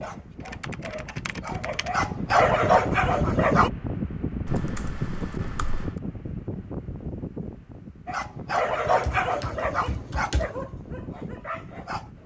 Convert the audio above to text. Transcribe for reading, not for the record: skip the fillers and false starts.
(no speech)